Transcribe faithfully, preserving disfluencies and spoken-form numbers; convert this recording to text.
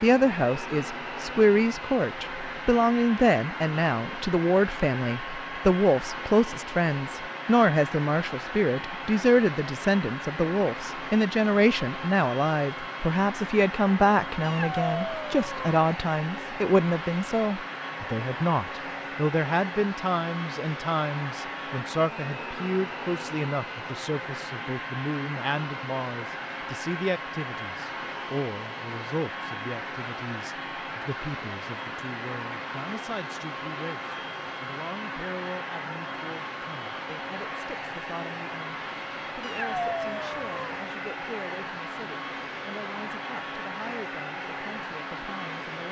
The other house is Squerryes Court, belonging then and now to the Ward family, the Wolfes' closest friends. Nor has the martial spirit deserted the descendants of the Wolfes in the generation now alive. Perhaps if he had come back now and again, just at odd times, it wouldn't have been so. But they had not, though there had been times and times when Sarka had peered closely enough at the surface of both the moon and of Mars to see the activities, or the results of the activities, of the peoples of the two worlds. Down a side street we raced, and along a parallel avenue toward the tunnel. And it sticks this autumn evening, for the air sets in chill as you get clear away from the city, and are rising up to the higher ground of the country of the pines and the